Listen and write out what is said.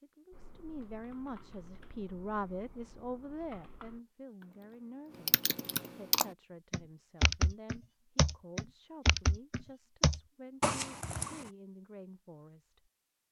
It looks to me very much as if Peter Rabbit is over there and feeling very nervous, said Tetra to himself, and then he called sharply just as when he was free in the grain forest.